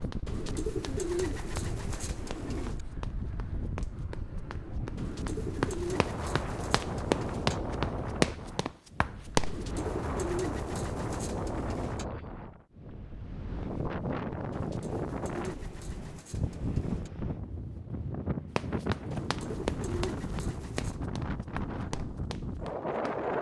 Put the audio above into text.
(no speech)